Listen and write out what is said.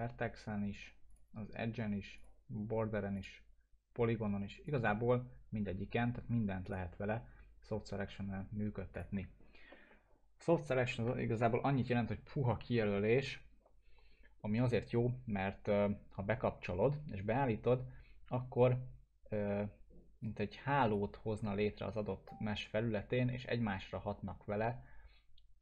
vertexen is, az edge-en is, borderen is, polygonon is, igazából mindegyiken, tehát mindent lehet vele soft selection-nel működtetni. A soft selection igazából annyit jelent, hogy puha kijelölés, ami azért jó, mert ha bekapcsolod és beállítod, akkor mint egy hálót hozna létre az adott mesh felületén, és egymásra hatnak vele